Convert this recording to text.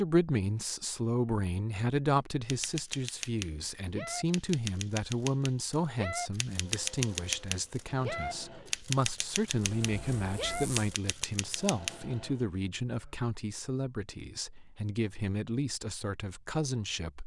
Bridmain's slow brain had adopted his sister's views, and it seemed to him that a woman so handsome and distinguished as the Countess must certainly make a match that might lift himself into the region of county celebrities, and give him at least a sort of cousinship